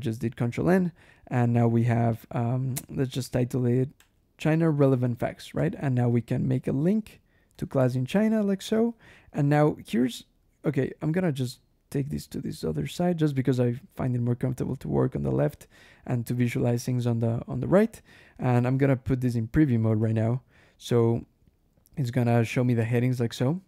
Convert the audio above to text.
Just did Control-N, and now we have, let's just title it China Relevant Facts, right? And now we can make a link to class in China like so. And now here's, okay, I'm gonna just take this to this other side just because I find it more comfortable to work on the left and to visualize things on the right. And I'm gonna put this in preview mode right now. So it's gonna show me the headings like so.